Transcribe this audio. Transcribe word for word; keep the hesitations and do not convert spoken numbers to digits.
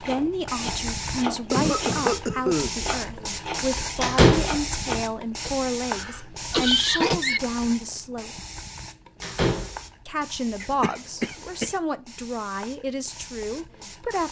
Then the otter comes right up out of the earth, with body and tail and four legs, and shuttles down the slope. Catch in the bogs were somewhat dry, it is true, but